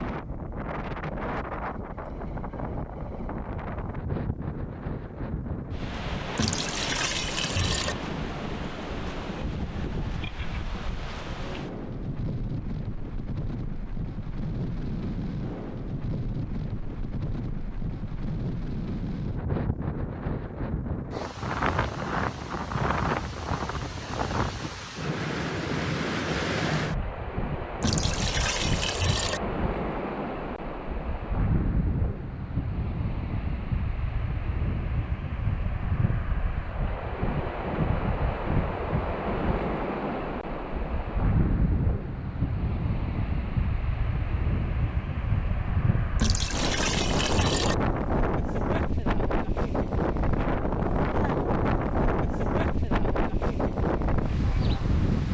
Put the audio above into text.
(no speech)